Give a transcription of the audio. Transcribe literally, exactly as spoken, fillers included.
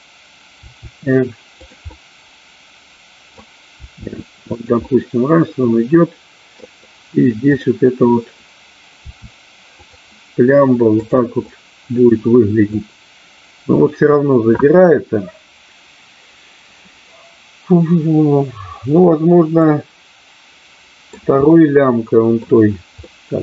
f. Вот, допустим, раз он идет, и здесь вот это вот плямба вот так вот будет выглядеть. Но вот все равно задирается. Ну, возможно, второй лямкой он той